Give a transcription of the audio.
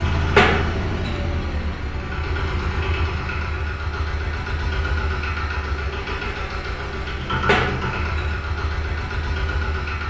(no speech)